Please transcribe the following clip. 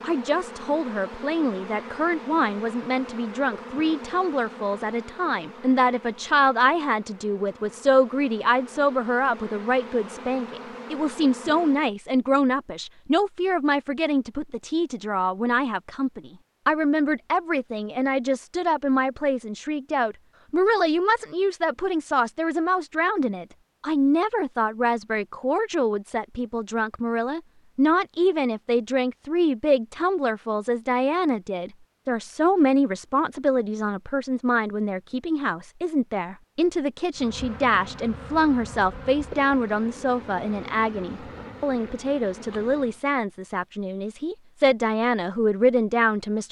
I just told her plainly that currant wine wasn't meant to be drunk 3 tumblerfuls at a time, and that if a child I had to do with was so greedy, I'd sober her up with a right good spanking. It will seem so nice and grown-uppish, no fear of my forgetting to put the tea to draw when I have company. I remembered everything, and I just stood up in my place and shrieked out, "Marilla, you mustn't use that pudding sauce. There was a mouse drowned in it." I never thought raspberry cordial would set people drunk, Marilla. Not even if they drank 3 big tumblerfuls as Diana did. There are so many responsibilities on a person's mind when they're keeping house, isn't there? Into the kitchen she dashed and flung herself face downward on the sofa in an agony. "Pulling potatoes to the Lily Sands this afternoon, is he?" said Diana, who had ridden down to Mr.